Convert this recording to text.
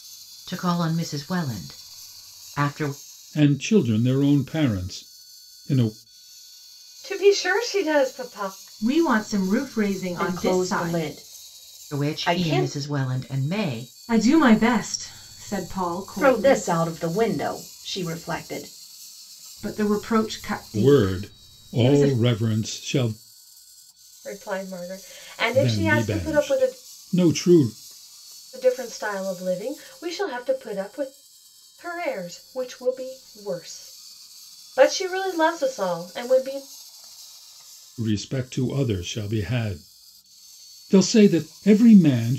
to call on Mrs. Welland. And children their own parents. To be sure she does, Papa. We want some roof raising on this side. Lid. Which he and Mrs. Welland and May. I do my best, said Paul coldly. Throw this out of the window, she reflected. But the reproach cut deep. Word, all reverence shall, replied Margaret. And if she has to put up with a different style of living, we shall have to put up with her airs, which will be worse. But she really loves us all, and would be... Respect to others shall be had. They'll say that every man